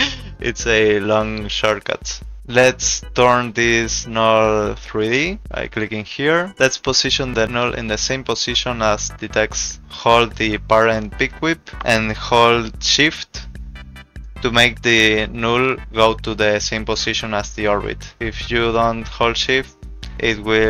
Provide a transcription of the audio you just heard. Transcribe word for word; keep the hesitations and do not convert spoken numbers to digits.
It's a long shortcut. Let's turn this null three D by clicking here. Let's position the null in the same position as the text. Hold the parent pick whip and hold shift to make the null go to the same position as the orbit. If you don't hold shift, it will